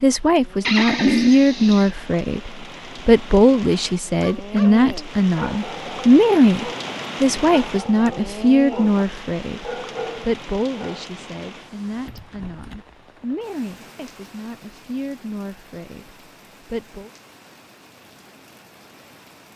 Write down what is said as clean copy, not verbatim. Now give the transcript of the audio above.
His wife was not afeard nor afraid, but boldly she said, and that anon, Mary! His wife was not afeard nor afraid, but boldly she said, and that anon, Mary! His wife was not afeard nor afraid, but boldly